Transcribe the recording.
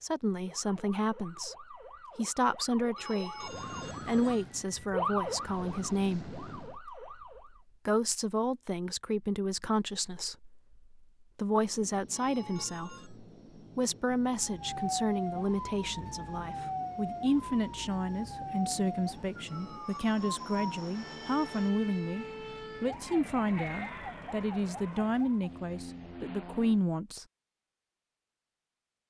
Suddenly, something happens. He stops under a tree and waits as for a voice calling his name. Ghosts of old things creep into his consciousness. The voices outside of himself whisper a message concerning the limitations of life. With infinite shyness and circumspection, the Countess gradually, half unwillingly, lets him find out that it is the diamond necklace that the Queen wants.